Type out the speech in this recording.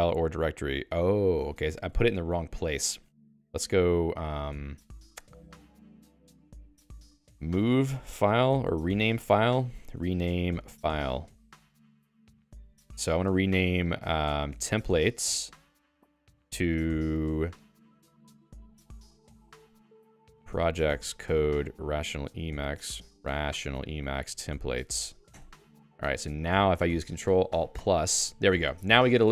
file or directory. Oh, okay. I put it in the wrong place. Let's go move file or rename file. Rename file. So I want to rename templates to projects code rational Emacs templates. All right, so now if I use Control Alt plus, there we go. Now we get a